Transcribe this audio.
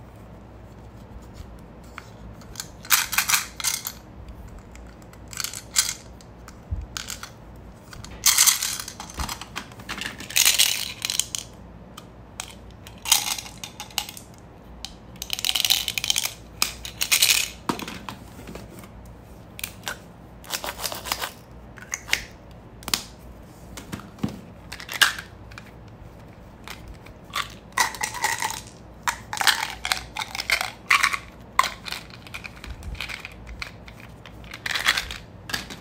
(no speech)